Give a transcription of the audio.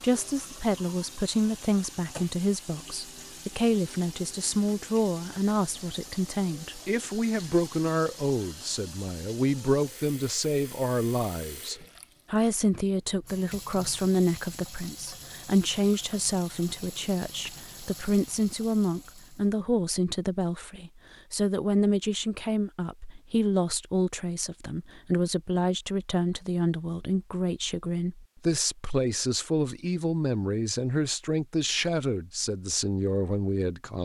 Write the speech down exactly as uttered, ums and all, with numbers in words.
Just as the peddler was putting the things back into his box, the Caliph noticed a small drawer and asked what it contained. "If we have broken our oaths," said Maya, "we broke them to save our lives." Hyacinthia took the little cross from the neck of the prince and changed herself into a church, the prince into a monk, and the horse into the belfry, so that when the magician came up, he lost all trace of them and was obliged to return to the underworld in great chagrin. "This place is full of evil memories, and her strength is shattered," said the Signor when we had come.